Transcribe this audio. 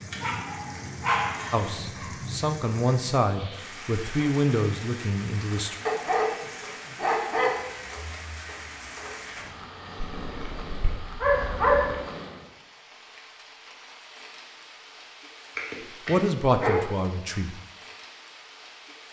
House, sunk on one side, with 3 windows looking into the street. What has brought you to our retreat?